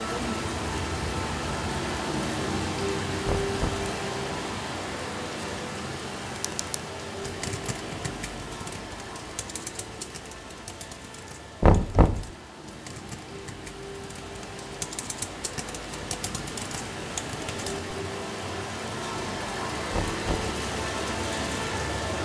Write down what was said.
(no speech)